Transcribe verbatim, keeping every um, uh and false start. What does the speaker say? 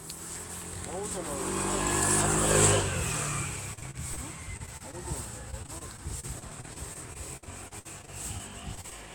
(no speech)